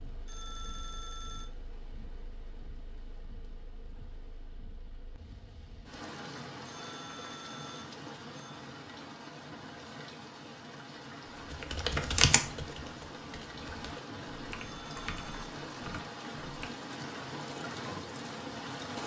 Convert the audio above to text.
(no speech)